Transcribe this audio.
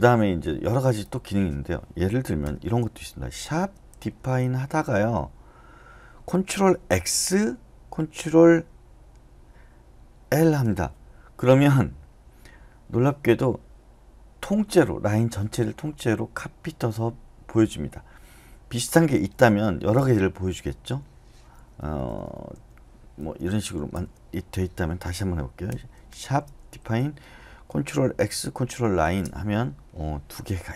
그 다음에 이제 여러 가지 또 기능이 있는데요. 예를 들면 이런 것도 있습니다. 샵 디파인 하다가요, 컨트롤 X, 컨트롤 L 합니다. 그러면 놀랍게도 통째로 라인 전체를 통째로 카피 떠서 보여줍니다. 비슷한 게 있다면 여러 개를 보여주겠죠. 뭐 이런 식으로 되어 있다면 다시 한번 해볼게요. 샵 디파인 컨트롤 X 컨트롤 라인 하면 두 개가